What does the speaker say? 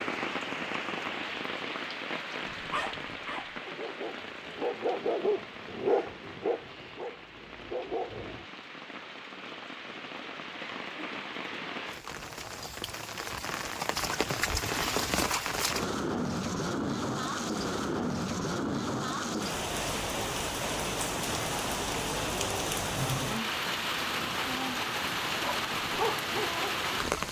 (no speech)